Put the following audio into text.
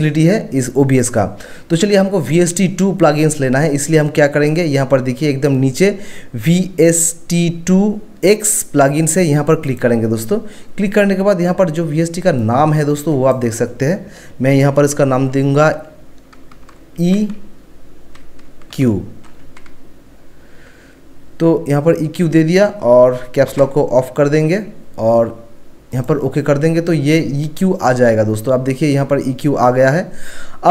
है इस OBS का। तो चलिए हमको VST2 प्लगइन्स लेना है, इसलिए हम क्या करेंगे, यहाँ पर देखिए एकदम नीचे VST2X प्लगइन से यहाँ पर क्लिक करेंगे दोस्तों। क्लिक करने के बाद यहाँ पर जो VST का नाम है दोस्तों वो आप देख सकते हैं। मैं यहाँ पर इसका नाम दूंगा EQ। तो यहाँ पर EQ दे दिया और कैप्स लॉक को ऑफ कर देंगे और यहाँ पर ओके कर देंगे तो ये EQ आ जाएगा दोस्तों। आप देखिए यहाँ पर EQ आ गया है।